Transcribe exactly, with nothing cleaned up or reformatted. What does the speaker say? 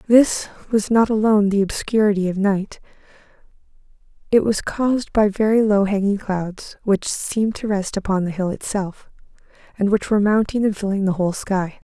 This was not alone the obscurity of night. It was caused by very low-hanging clouds, which seemed to rest upon the hill itself, and which were mounting and filling the whole sky.